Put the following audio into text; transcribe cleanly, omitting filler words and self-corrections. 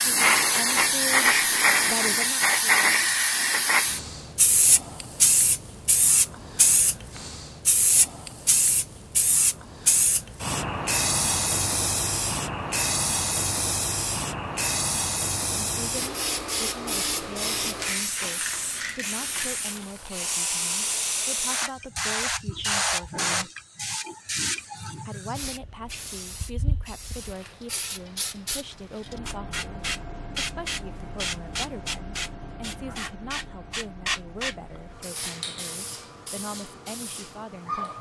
Could not put any more poetry to him. Would talk about the glorious future in store for him. At 1 minute past 2, Susan crept to the door of Keith's room and pushed it open softly, especially if the children were better pens, and Susan could not help feeling that they were better, those pens of hers, than almost any she saw there in